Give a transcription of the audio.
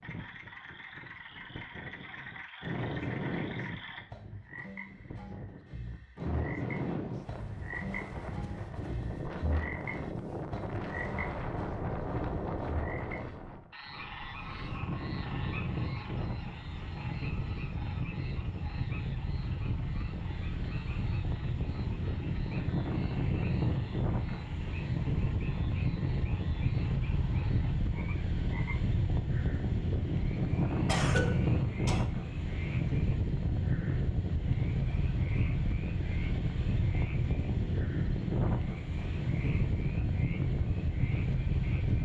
(no speech)